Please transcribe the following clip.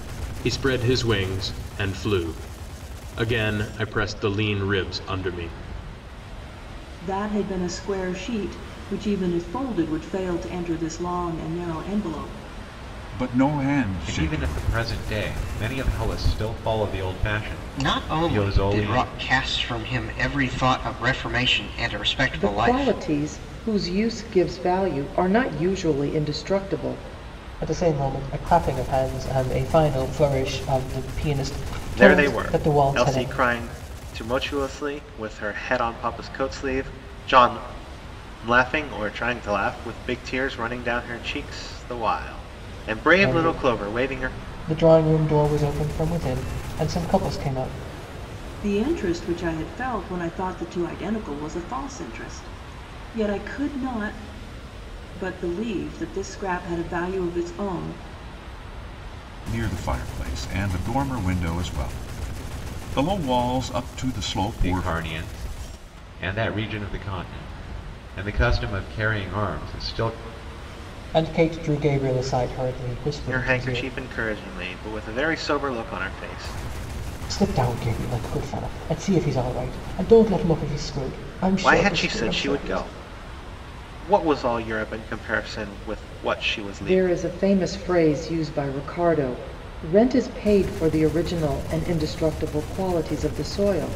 He spread his wings and flew. Again, I pressed the lean ribs under me. That had been a square sheet, which even if folded would fail to enter this long and narrow envelope. But no hand shaking. Even at the present day, many of Hellas still follow the old fashion. Not only did Rock cast from him every thought of reformation and a respectable life. The qualities whose use gives value are not usually indestructible. At the same moment, a clapping of hands and a final flourish of the pianist. There they were, Elsie crying tumultuously with her head on Papa's coat sleeve, John laughing or trying to laugh with big tears running down her cheeks the while, and brave little Clover waving her. The drawing room door was opened from within, and some couples came out. The interest which I had felt when I thought the two identical was a false interest. Yet I could not but believe that this scrap had a value of its own. Near the fireplace, and the dormer window as well. The low walls up to the slope were Carnians, and that region of the continent, and the custom of carrying arms is still... And Kate drew Gabriel aside hurriedly, whispering her handkerchief encouragingly, but with a very sober look on her face. Slip down, Gabriel, like a good fellow, and see if he's all right, and don't let him up if he's screwed. I'm sure. Why had she said she would go? What was all Europe in comparison with what she was leaving? There is a famous phrase used by Ricardo. Rent is paid for the original and indestructible qualities of the soil.